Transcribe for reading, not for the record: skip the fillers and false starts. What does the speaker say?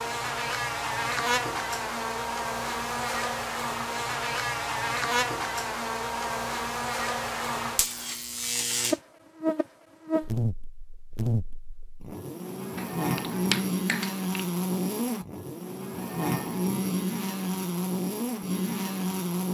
(no speech)